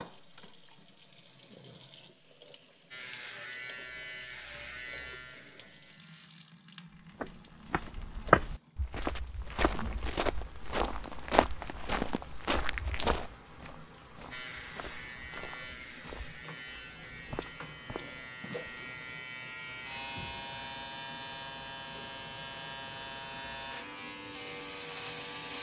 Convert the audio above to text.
(no speech)